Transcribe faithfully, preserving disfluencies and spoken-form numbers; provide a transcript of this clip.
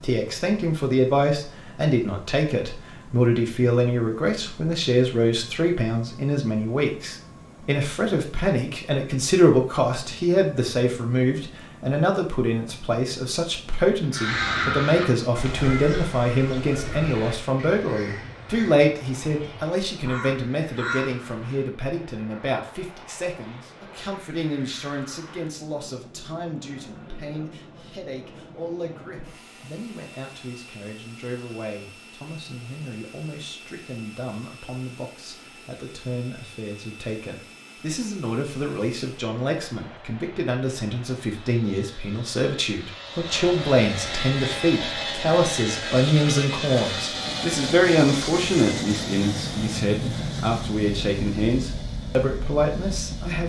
T X thanked him for the advice and did not take it, nor did he feel any regret when the shares rose three pounds in as many weeks. In a fret of panic and at considerable cost, he had the safe removed and another put in its place of such potency that the makers offered to indemnify him against any loss from burglary. Too late, he said, unless you can invent a method of getting from here to Paddington in about fifty seconds. A comforting insurance against loss of time due to pain, headache, or la grippe. Then he went out to his carriage and drove away, Thomas and Henry almost stricken dumb upon the box at the turn affairs had taken. This is an order for the release of John Lexman, convicted under sentence of fifteen years penal servitude, for chilblains, tender feet, calluses, onions and corns. This is very unfortunate, Miss Innes, he said, after we had shaken hands. Elaborate politeness, I have